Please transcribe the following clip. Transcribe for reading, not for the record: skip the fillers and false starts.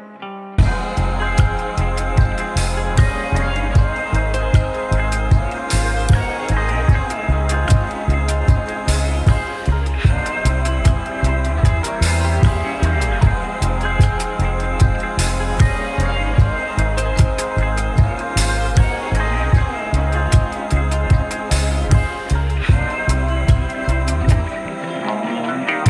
(no speech)